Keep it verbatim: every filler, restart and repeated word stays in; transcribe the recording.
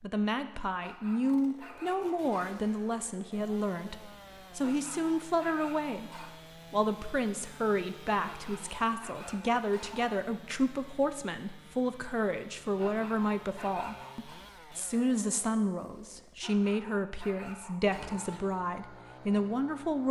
But the magpie knew no more than the lesson he had learned, so he soon fluttered away, while the prince hurried back to his castle to gather together a troop of horsemen full of courage for whatever might befall. As soon as the sun rose, she made her appearance decked as a bride in the wonderful